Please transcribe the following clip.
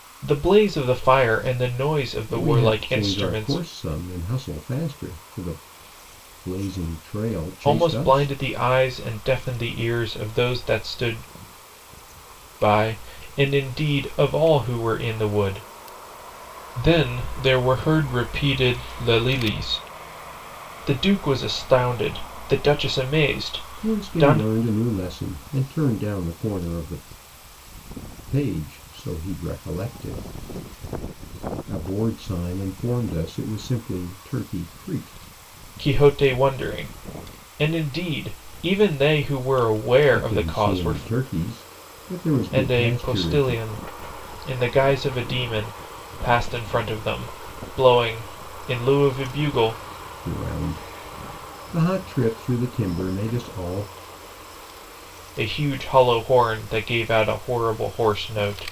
The blaze of the fire and the noise of the warlike instruments and hustle faster for the blazing trail almost blinded the eyes and deafened the ears of those that stood by, and indeed of all who were in the wood. Then there were heard repeated lalilis. The Duke was astounded, the Duchess amazed. Winston learned a new lesson and turned down the corner of the page so he'd recollected. A board sign informed us it was simply Turkey Creek. Quixote wondering. And indeed, even they who were aware of the cause were turkeys, but there was and a postilion, in the guise of a demon, passed in front of them, blowing, in lieu of a bugle, around. The hot trip through the timber made us all a huge hollow horn that gave out a horrible hoarse note.